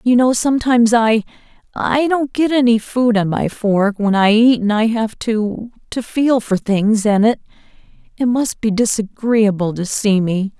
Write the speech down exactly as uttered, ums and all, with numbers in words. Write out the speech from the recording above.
You know, sometimes I, I don't get any food on my fork when I eat, and I have to, to feel for things, and it, it must be disagreeable to see me.